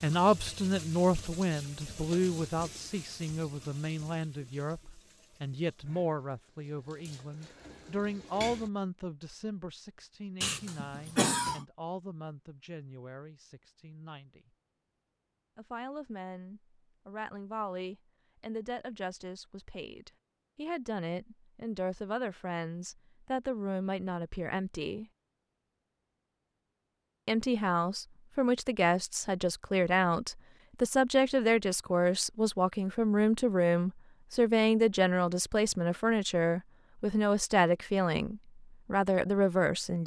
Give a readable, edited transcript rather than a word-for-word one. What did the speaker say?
An obstinate north wind blew without ceasing over the mainland of Europe, and yet more roughly over England, during all the month of December 1689 and all the month of January 1690. A file of men, a rattling volley, and the debt of justice was paid. He had done it, in dearth of other friends, that the room might not appear empty. Empty house, from which the guests had just cleared out, the subject of their discourse was walking from room to room, surveying the general displacement of furniture, with no ecstatic feeling, rather the reverse indeed.